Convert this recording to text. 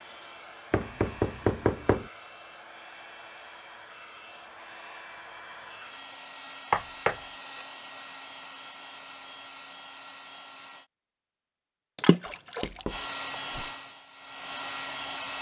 (no speech)